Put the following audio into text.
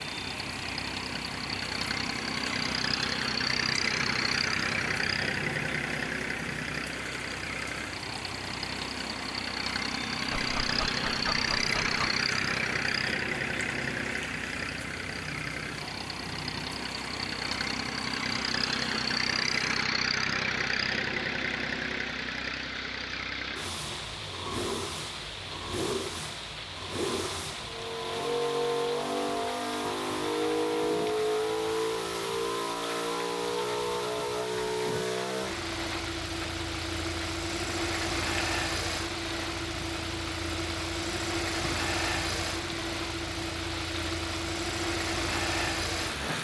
(no speech)